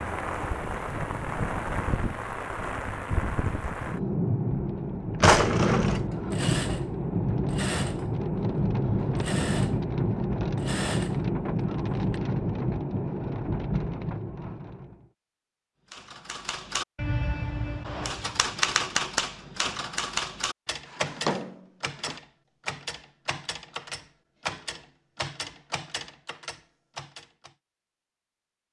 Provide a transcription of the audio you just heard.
(no speech)